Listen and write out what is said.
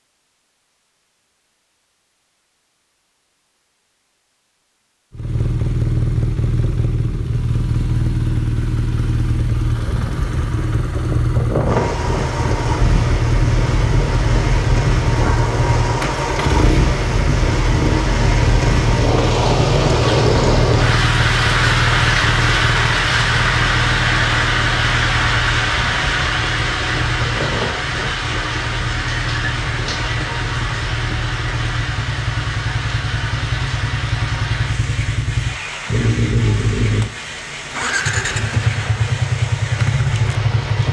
(no speech)